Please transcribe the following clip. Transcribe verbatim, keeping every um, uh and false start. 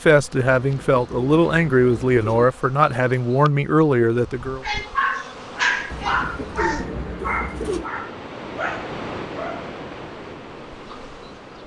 confess to having felt a little angry with Leonora for not having warned me earlier that the girl...